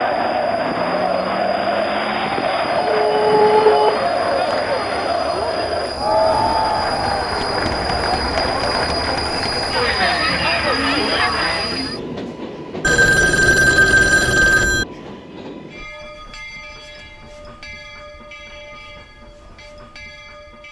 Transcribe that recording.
(no speech)